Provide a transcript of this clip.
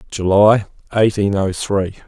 July 1803.